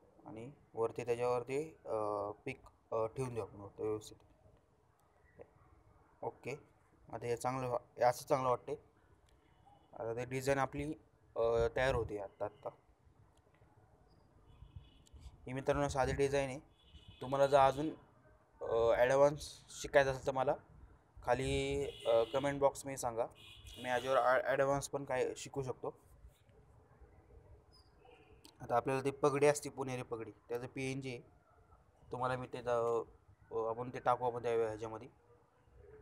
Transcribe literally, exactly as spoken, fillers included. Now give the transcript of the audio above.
आणि वरती त्याच्यावरती पीक ठेवून देऊ आपण वरती व्यवस्थित. ओके, आता हे चांगलं असं चांगलं वाटते. आता ते डिझाईन आपली तयार होते आत्ता आत्ता. ही मित्रांनो साधी डिझाईन आहे. तुम्हाला जर अजून ॲडव्हान्स शिकायचं असेल तर मला खाली कमेंट बॉक्समध्ये सांगा, मी याच्यावर ॲडव्हान्स पण काय शिकू शकतो. आता आपल्याला ती पगडी असते पुणेरी पगडी, त्याचं पी एन जी तुम्हाला मी ते आपण ते टाकू आपण त्या ह्याच्यामध्ये.